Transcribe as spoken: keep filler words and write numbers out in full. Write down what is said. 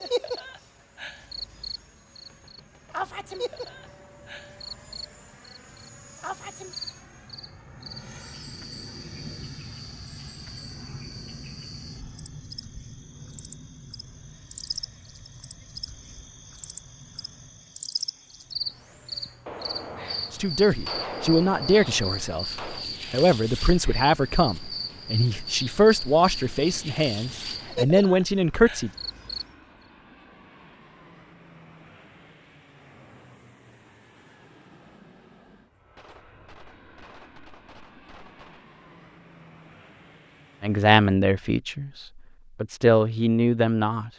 Auf Atem! Auf Atem! It's too dirty. She will not dare to show herself. However, the prince would have her come, and he, she first washed her face and hands, and then went in and curtsied. Examined their features, but still he knew them not.